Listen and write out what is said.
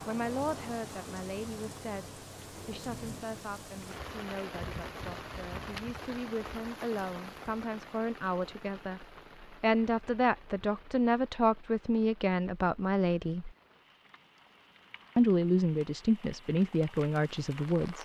When my lord heard that my lady was dead, he shut himself up and would see nobody but the doctor, who used to be with him alone, sometimes for an hour together. And after that the doctor never talked with me again about my lady. Gradually losing their distinctness beneath the echoing arches of the woods,